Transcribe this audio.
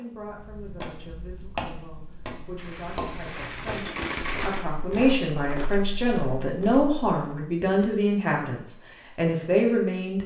brought from the village of Visokolovo, which was occupied by the French, a proclamation by a French general that no harm would be done to the inhabitants, and if they remained